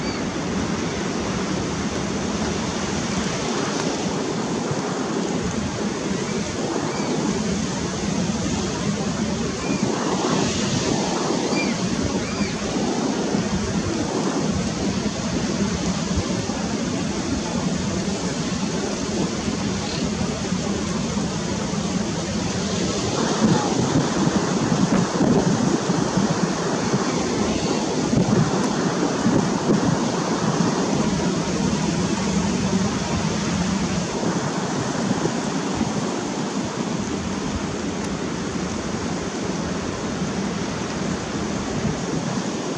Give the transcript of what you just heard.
(no speech)